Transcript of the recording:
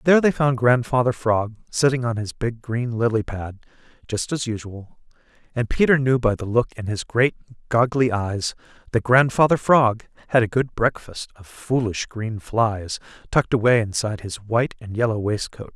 There they found Grandfather Frog sitting on his big green lily pad, just as usual, and Peter knew by the look in his great goggly eyes that Grandfather Frog had a good breakfast of foolish green flies tucked away inside his white and yellow waistcoat.